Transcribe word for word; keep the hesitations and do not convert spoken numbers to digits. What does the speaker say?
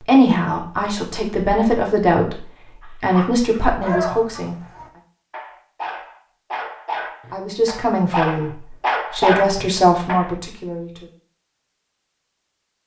Anyhow, I shall take the benefit of the doubt, and if Mister Putney was hoaxing... I was just coming for you. She addressed herself more particularly to...